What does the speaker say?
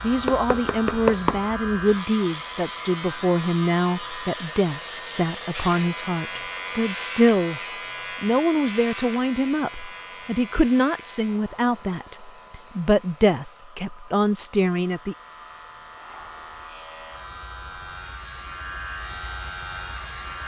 These were all the emperor's bad and good deeds that stood before him now that death sat upon his heart. Stood still. No one was there to wind him up, and he could not sing without that. But death kept on staring at the